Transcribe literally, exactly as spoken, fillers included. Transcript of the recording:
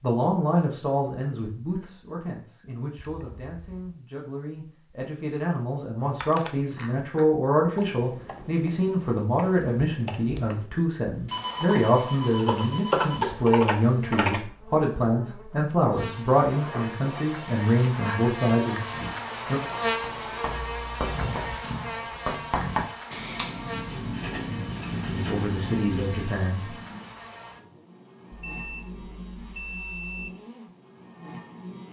The long line of stalls ends with booths or tents, in which shows of dancing, jugglery, educated animals, and monstrosities, natural or artificial, may be seen for the moderate admission fee of two cents. Very often there is a magnificent display of young trees, potted plants, and flowers brought in from the country and ranged on both sides of the street. Oops. Over the cities of Japan.